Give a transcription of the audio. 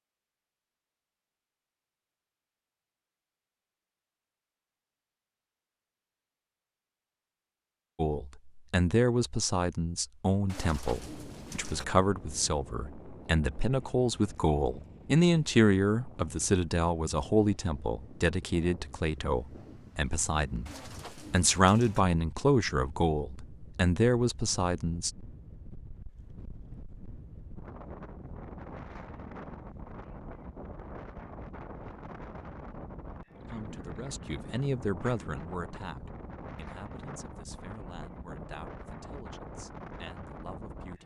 And there was Poseidon's own temple, which was covered with silver, and the pinnacles with gold. In the interior of the citadel was a holy temple dedicated to Cleito and Poseidon, and surrounded by an enclosure of gold. And there was Poseidon's come to the rescue if any of their brethren were attacked. Inhabitants of this fair land were endowed with intelligence and the love of beauty.